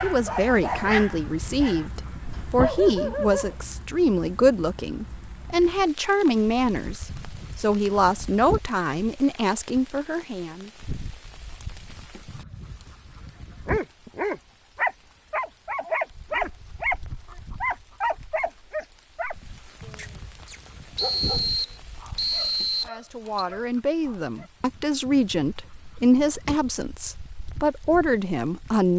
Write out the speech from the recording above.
He was very kindly received, for he was extremely good looking, and had charming manners, so he lost no time in asking for her hand. As to water and bathe them, act as regent in his absence, but ordered him a